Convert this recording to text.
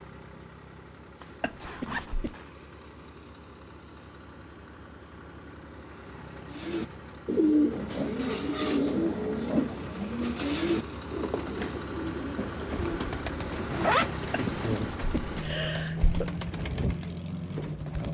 (no speech)